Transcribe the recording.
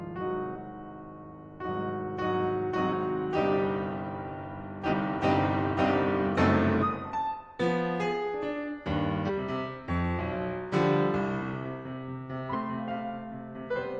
(no speech)